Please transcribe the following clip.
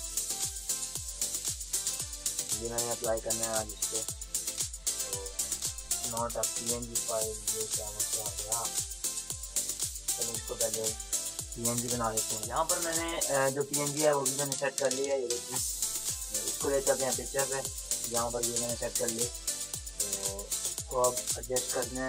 ये मैंने अप्लाई करना है आज इस पर। तो नॉट अ PNG फाइल, ये क्या मतलब आ गया। चलो इसको पहले PNG बना लेते हैं। यहाँ पर मैंने जो PNG है वो भी मैंने सेट कर लिया है। ये देखिए, इसको ले चलते हैं पिक्चर पे। यहाँ पर ये मैंने सेट कर ली, तो इसको अब एडजस्ट करना है।